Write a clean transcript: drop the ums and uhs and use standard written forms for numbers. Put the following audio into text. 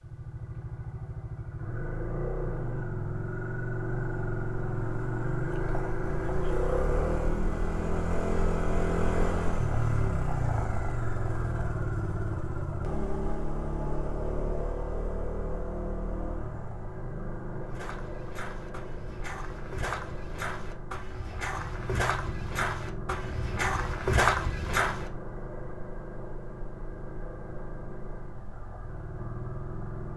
(no speech)